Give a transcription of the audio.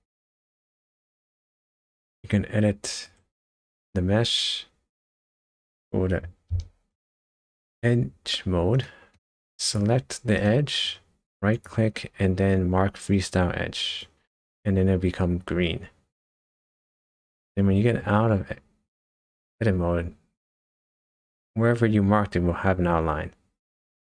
You can edit the mesh or the edge mode. Select the edge, right click, and then mark freestyle edge, and then it'll become green. Then when you get out of edit mode, wherever you marked it will have an outline.